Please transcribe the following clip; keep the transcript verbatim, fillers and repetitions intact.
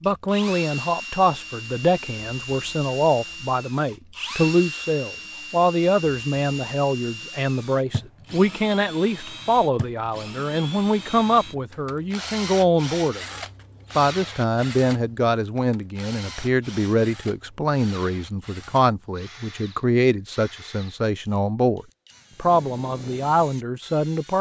Buck Lingley and Hop Tossford, the deckhands, were sent aloft by the mate, to loose sails, while the others manned the halyards and the braces. We can at least follow the islander, and when we come up with her you can go on board of her." By this time Ben had got his wind again, and appeared to be ready to explain the reason for the conflict which had created such a sensation on board. The problem of the islander's sudden departure.